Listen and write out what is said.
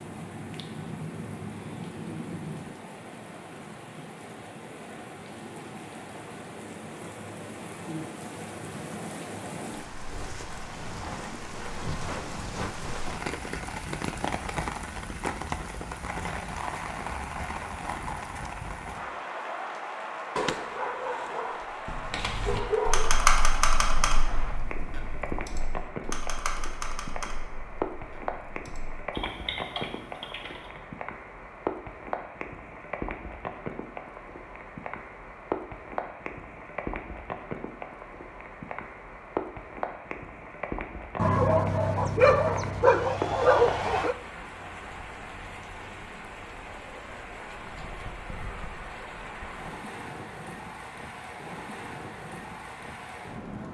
(no speech)